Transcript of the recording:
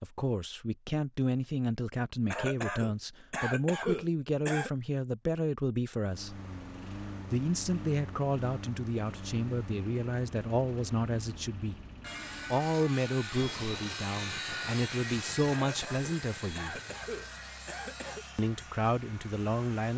Of course, we can't do anything until Captain McKay returns, but the more quickly we get away from here, the better it will be for us." The instant they had crawled out into the outer chamber, they realized that all was not as it should be. "All Meadowbrook will be down, and it will be so much pleasanter for you." Beginning to crowd into the long line